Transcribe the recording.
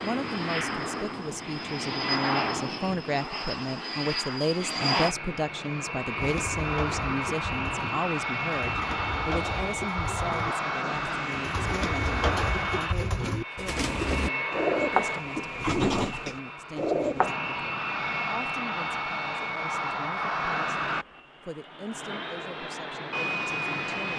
One of the most conspicuous features of the room is a phonograph equipment on which the latest and best productions by the greatest singers and musicians can always be heard, for which Edison himself has everlastingly experimented with humble and instruments to perceive but an extension of his life. Often been surprised at Edison's wonderful capacity for the instant visual perception of differences in material